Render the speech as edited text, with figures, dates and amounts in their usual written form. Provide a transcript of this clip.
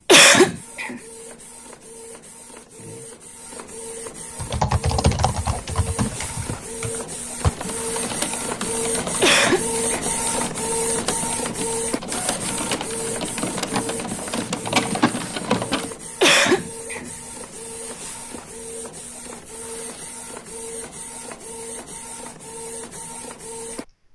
(no speech)